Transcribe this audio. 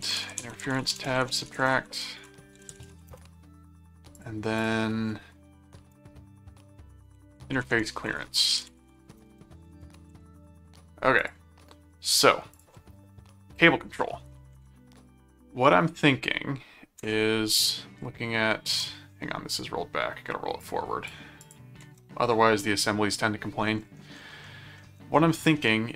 interference tab, subtract. And then interface clearance. Okay, so cable control. What I'm thinking is looking at, hang on, this is rolled back, I gotta roll it forward. Otherwise the assemblies tend to complain. What I'm thinking